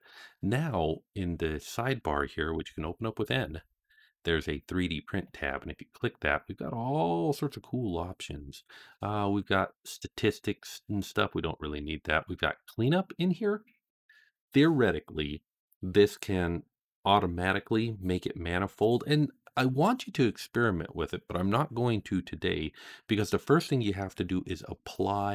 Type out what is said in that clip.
Now, in the sidebar here, which you can open up with N, there's a 3D print tab, and if you click that, we've got all sorts of cool options. We've got statistics and stuff. We don't really need that. We've got cleanup in here. Theoretically, this can automatically make it manifold, and I want you to experiment with it, but I'm not going to today, because the first thing you have to do is apply